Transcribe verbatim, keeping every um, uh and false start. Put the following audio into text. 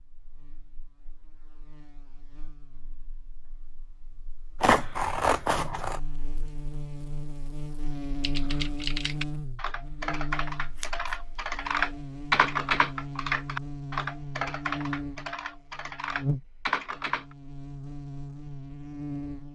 (no speech)